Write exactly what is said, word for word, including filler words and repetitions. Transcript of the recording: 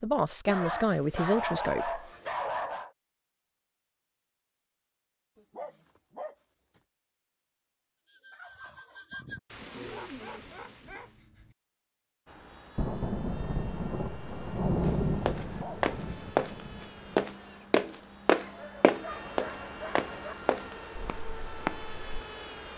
The boss scanned the sky with his ultrascope.